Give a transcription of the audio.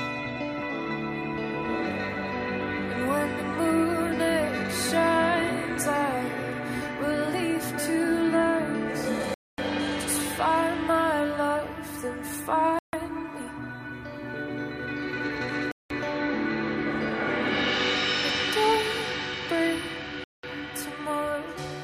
(no speech)